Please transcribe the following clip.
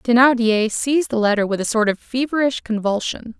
Thénardier seized the letter with a sort of feverish convulsion.